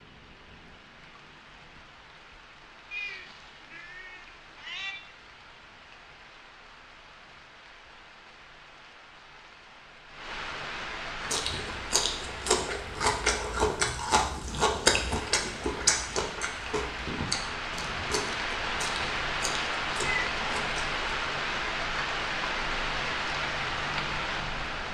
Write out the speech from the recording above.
(no speech)